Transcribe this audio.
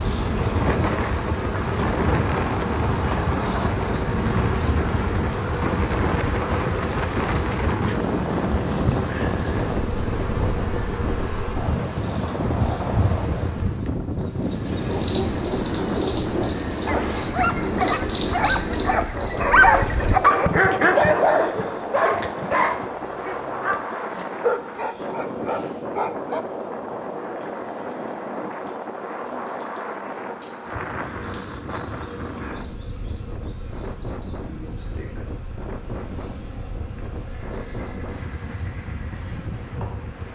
(no speech)